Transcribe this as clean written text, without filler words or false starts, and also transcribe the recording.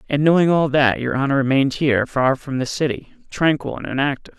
And knowing all that, your honor remained here, far from the city, tranquil and inactive.